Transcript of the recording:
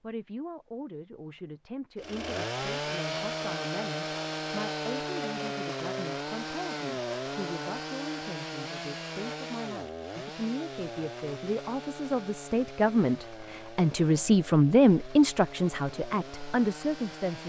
But if you are ordered or should attempt to enter a state in a hostile manner, my oath and duty to the government compels me to rebut your intentions at the expense of my life, and to communicate the affair to the officers of the state government, and to receive from them instructions how to act under circumstances